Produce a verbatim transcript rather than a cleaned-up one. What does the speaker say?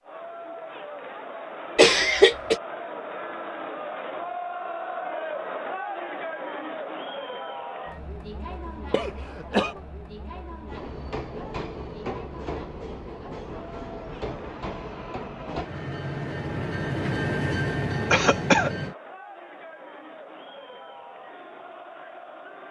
(no speech)